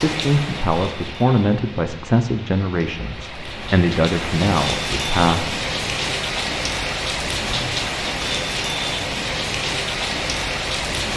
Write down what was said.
This ancient palace was ornamented by successive generations, and they dug a canal that passed